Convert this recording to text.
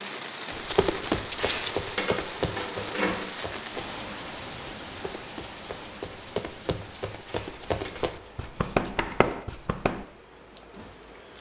(no speech)